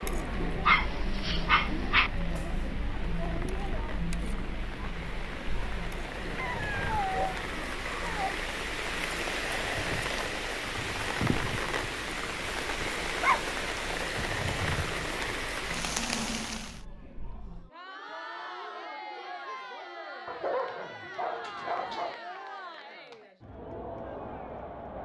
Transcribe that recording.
(no speech)